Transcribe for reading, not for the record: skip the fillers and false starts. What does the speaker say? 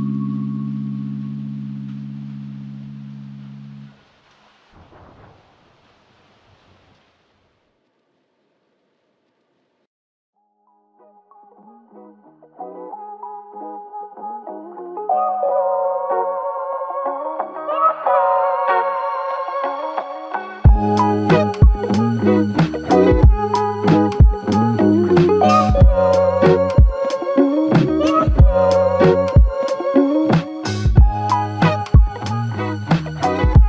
(no speech)